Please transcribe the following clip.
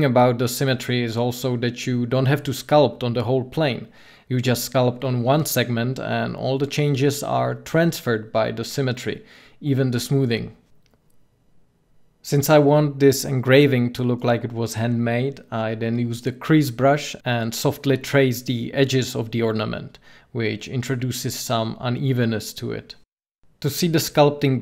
about the symmetry is also that you don't have to sculpt on the whole plane. You just sculpt on one segment and all the changes are transferred by the symmetry, even the smoothing. Since I want this engraving to look like it was handmade, I then use the crease brush and softly trace the edges of the ornament, which introduces some unevenness to it. To see the sculpting